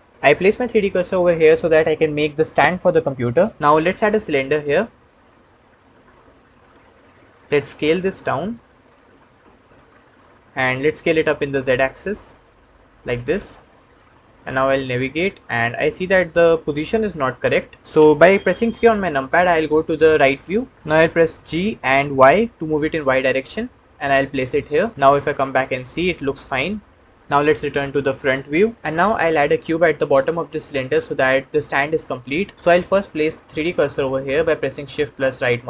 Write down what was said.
I place my 3D cursor over here so that I can make the stand for the computer. Now let's add a cylinder here. Let's scale this down and let's scale it up in the Z axis like this. And now I'll navigate and I see that the position is not correct. So by pressing 3 on my numpad, I'll go to the right view. Now I'll press G and Y to move it in Y direction and I'll place it here. Now if I come back and see, it looks fine. Now let's return to the front view, and now I'll add a cube at the bottom of the cylinder so that the stand is complete. So I'll first place the 3D cursor over here by pressing Shift plus right mouse.